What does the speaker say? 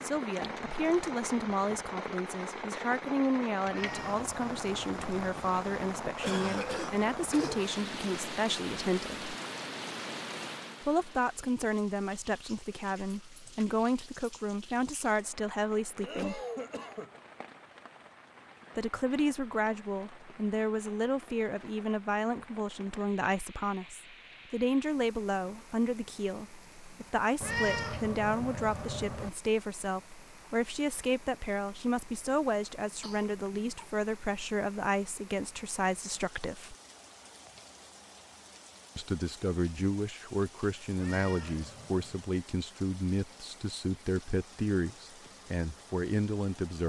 Sylvia, appearing to listen to Molly's confidences, was hearkening in reality to all this conversation between her father and the specksioneer, and at this invitation became especially attentive. Full of thoughts concerning them, I stepped into the cabin, and going to the cook room, found Tassard still heavily sleeping. The declivities were gradual, and there was a little fear of even a violent convulsion throwing the ice upon us. The danger lay below, under the keel. If the ice split, then down would drop the ship and stave herself, or if she escaped that peril, she must be so wedged as to render the least further pressure of the ice against her sides destructive. To discover Jewish or Christian analogies, forcibly construed myths to suit their pet theories, and for indolent observers,